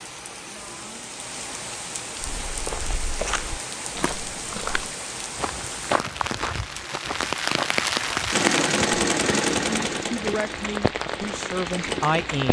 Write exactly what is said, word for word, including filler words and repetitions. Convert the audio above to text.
Direct me to servant I am.